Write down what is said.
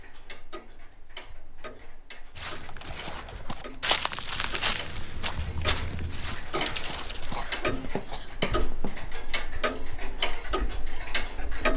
(no speech)